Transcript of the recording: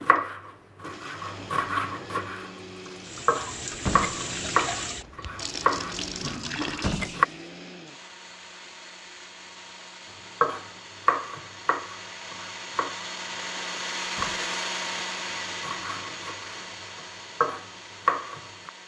(no speech)